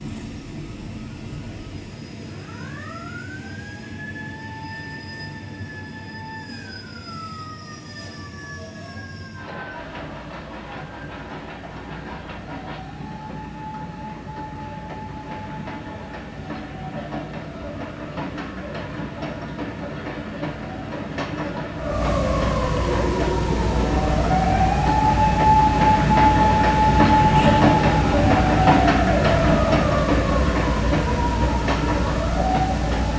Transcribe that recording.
(no speech)